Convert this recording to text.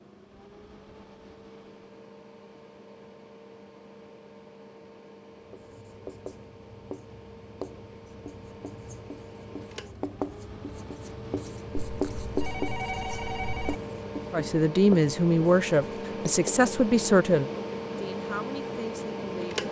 I see the demons whom he worshipped. The success would be certain. Dean, how many things he believed